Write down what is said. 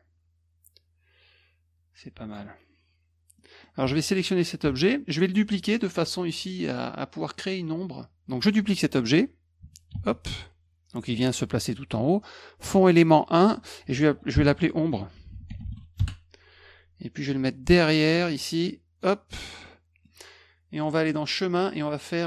C'est pas mal. Alors je vais sélectionner cet objet, je vais le dupliquer de façon ici à pouvoir créer une ombre. Donc je duplique cet objet, hop, donc il vient se placer tout en haut, fond élément 1, et je vais l'appeler ombre. Et puis je vais le mettre derrière ici, hop, et on va aller dans chemin et on va faire